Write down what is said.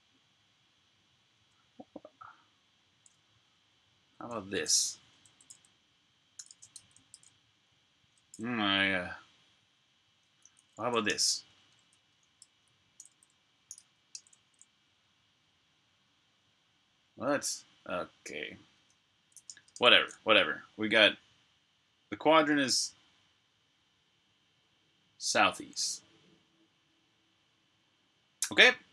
How about this? Yeah. How about this? Well, that's okay. Whatever. We got the quadrant is southeast. Okay.